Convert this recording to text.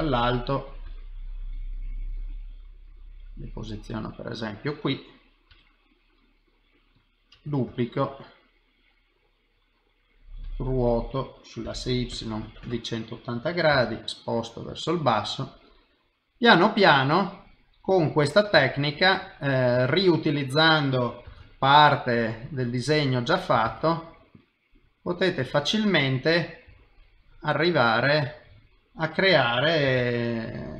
dall'alto, li posiziono per esempio qui, duplico, ruoto sull'asse Y di 180 gradi, sposto verso il basso, piano piano con questa tecnica, riutilizzando parte del disegno già fatto, potete facilmente arrivare a creare